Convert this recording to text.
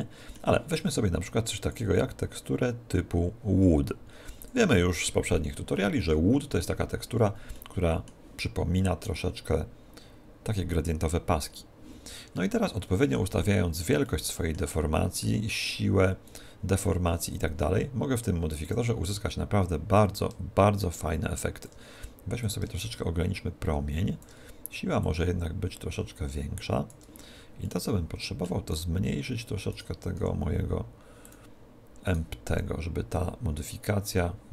Ale weźmy sobie na przykład coś takiego jak teksturę typu wood. Wiemy już z poprzednich tutoriali, że wood to jest taka tekstura, która przypomina troszeczkę takie gradientowe paski. No i teraz odpowiednio ustawiając wielkość swojej deformacji, siłę deformacji i tak dalej, mogę w tym modyfikatorze uzyskać naprawdę bardzo fajne efekty. Weźmy sobie troszeczkę, ograniczmy promień. Siła może jednak być troszeczkę większa. I to, co bym potrzebował, to zmniejszyć troszeczkę tego mojego emptego, żeby ta modyfikacja